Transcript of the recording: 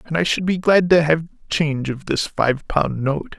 and I should be glad to have change of this 5-pound note.